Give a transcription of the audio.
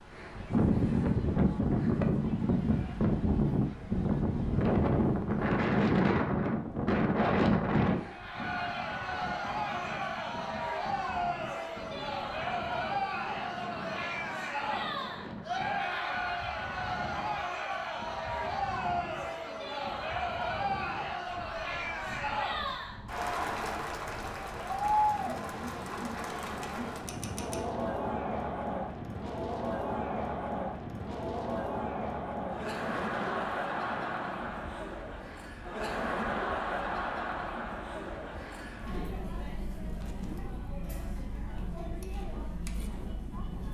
(no speech)